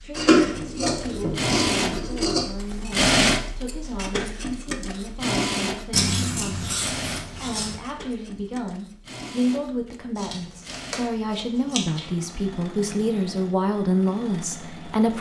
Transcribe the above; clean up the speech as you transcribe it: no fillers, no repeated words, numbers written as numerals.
这个on the after it had begun, mingled with the combatants. Sorry, I should know about these people whose leaders are wild and lawless, and